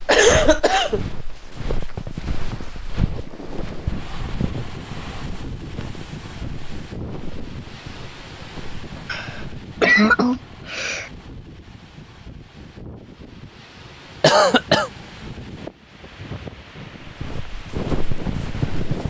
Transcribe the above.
(no speech)